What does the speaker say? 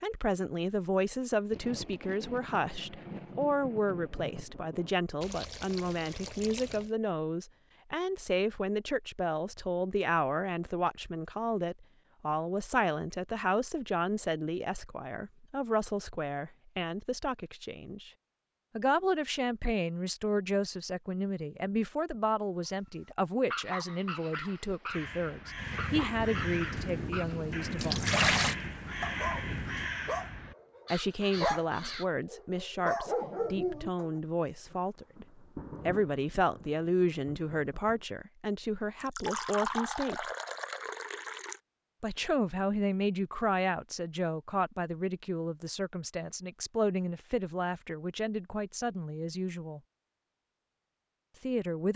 and presently the voices of the two speakers were hushed, or were replaced by the gentle but unromantic music of the nose, and save when the church bells tolled the hour and the watchman called it, all was silent at the house of John Sedley, Esquire, of Russell Square, and the Stock Exchange. A goblet of champagne restored Joseph's equanimity, and before the bottle was emptied, of which, as an invalid, he took 2/3, he had agreed to take the young ladies to Boston. As she came to the last words, Miss Sharp's deep-toned voice faltered. Everybody felt the allusion to her departure, and to her hapless orphan state. "By Jove, how they made you cry out," said Joe, caught by the ridicule of the circumstance, and exploding in a fit of laughter, which ended quite suddenly, as usual. Theatre, with